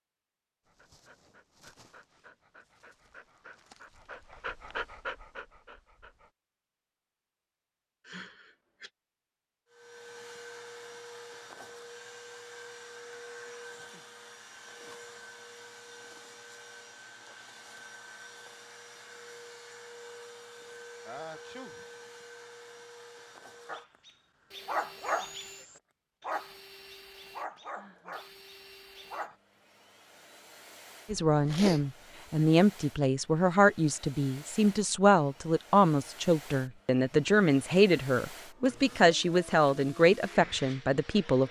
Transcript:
Shoot. Eyes were on him, and the empty place where her heart used to be seemed to swell till it almost choked her. And that the Germans hated her was because she was held in great affection by the people of